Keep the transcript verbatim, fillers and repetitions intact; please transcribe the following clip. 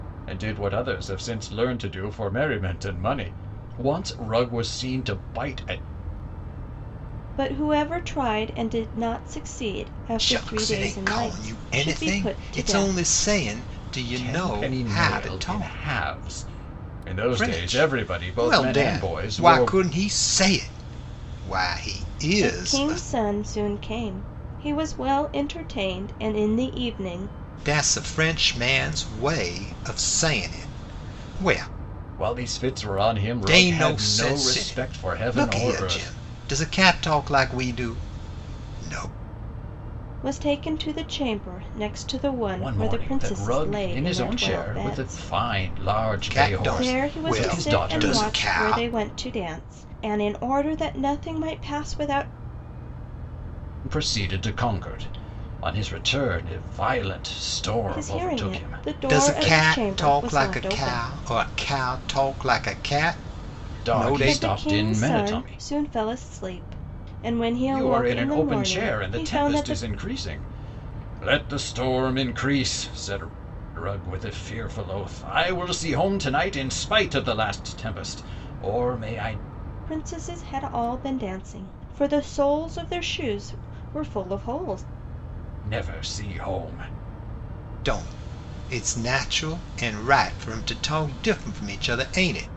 and did what others have since learned to do for merriment and money. Once Rugg was seen to bite at... But whoever tried and did not succeed after Shucks, three days and nights you should be put to It's death. Only saying, do you Ten know how to talk? In halves. In those French. days, everybody, both well, men Dan, and boys, why were... couldn't he say it? Why, he is... The king's son soon came. He was well entertained, and in the evening... That's the Frenchman's way of saying it. Well... While these fits were on him, Rugg had no, no respect for heaven Look or here, earth. Jim. Does a cat talk like we do? No. Was taken to the chamber next to the one, one where the princesses lay in his in own chair beds. with a fine, large bay horse. There he was well, to sit and watch where they went to dance, and in order that nothing might pass without... proceeded to Concord. On his return, a violent storm overtook him. The door Does a cat talk like a cow, open. or a cow talk like a cat? Dog, no, they stopped the in Menatomy. Soon fell asleep, and when he awoke you are in, in an open morning, chair, and the tempest is the... increasing. Let the storm increase, said Rugg with a fearful oath. I will see home tonight in spite of the last tempest, or may I... Princesses had all been dancing, for the soles of their shoes were full of holes. Never see home. Don't. It's natural and right for them to talk different from each other, ain't it?